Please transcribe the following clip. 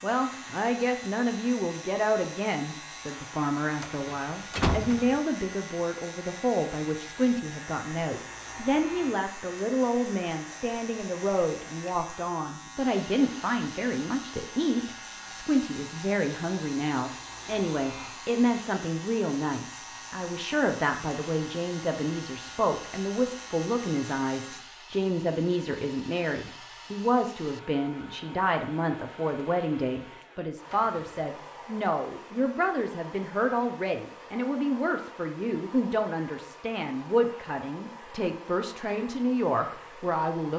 "Well, I guess none of you will get out again," said the farmer after a while, as he nailed a bigger board over the hole by which Squinty had gotten out. Then he left the little old man standing in the road, and walked on. But I didn't find very much to eat. Squinty was very hungry now. Anyway, it meant something real nice. I was sure of that by the way James Ebenezer spoke, and the wistful look in his eyes. James Ebenezer isn't married. He was to have been, and she died a month afore the wedding day. But his father said, "No, your brothers have been hurt already, and it would be worse for you, who don't understand wood cutting. Take first train to New York, where I will look